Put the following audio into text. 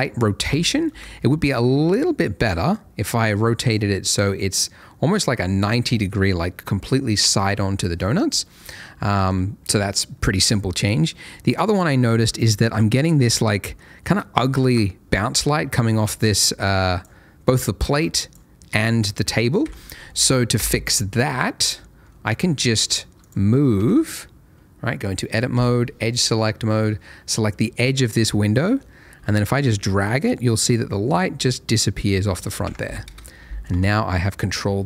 rotation, it would be a little bit better if I rotated it so it's almost like a 90-degree, like completely side on to the donuts. So that's pretty simple change. The other one I noticed is that I'm getting this like kind of ugly bounce light coming off this, both the plate and the table. So to fix that, I can just move, right? Go into edit mode, edge select mode, select the edge of this window. And then if I just drag it, you'll see that the light just disappears off the front there. And now I have control